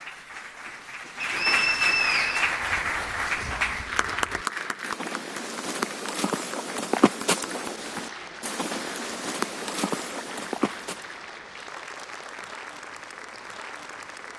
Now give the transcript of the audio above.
(no speech)